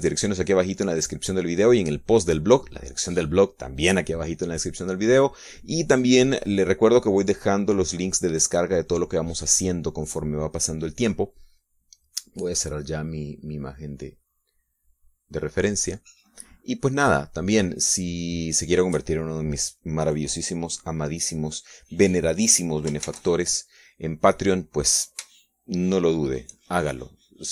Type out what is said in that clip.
Direcciones aquí abajito en la descripción del video y en el post del blog, la dirección del blog también aquí abajito en la descripción del video, y también le recuerdo que voy dejando los links de descarga de todo lo que vamos haciendo conforme va pasando el tiempo. Voy a cerrar ya mi imagen de referencia. Y pues nada, también si se quiere convertir en uno de mis maravillosísimos, amadísimos, veneradísimos benefactores en Patreon, pues no lo dude, hágalo.